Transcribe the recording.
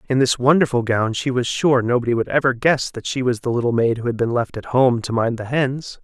In this wonderful gown she was sure nobody would ever guess that she was the little maid who had been left at home to mind the hens.